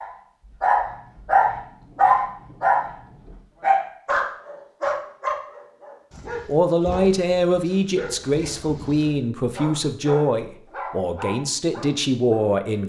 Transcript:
Or the light air of Egypt's graceful queen, profuse of joy, or 'gainst it did she war in